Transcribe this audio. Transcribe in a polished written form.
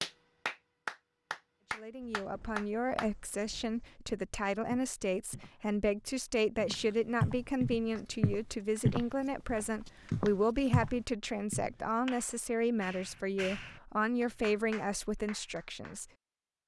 Congratulating you upon your accession to the title and estates, and beg to state that should it not be convenient to you to visit England at present, we will be happy to transact all necessary matters for you, on your favoring us with instructions.